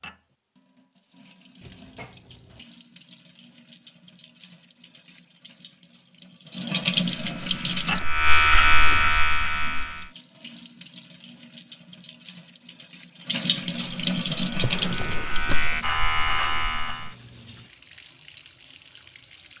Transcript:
(no speech)